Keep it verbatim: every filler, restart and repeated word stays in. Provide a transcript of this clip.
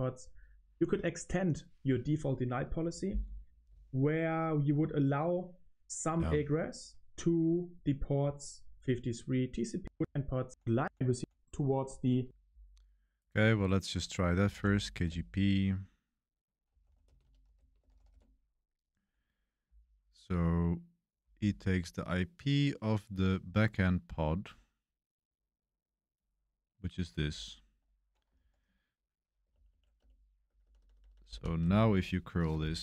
you could extend your default denied policy where you would allow some yeah. egress to the ports fifty-three T C P and ports line towards the. Okay, well, let's just try that first. K G P. So it takes the I P of the backend pod, which is this. So now if you curl this,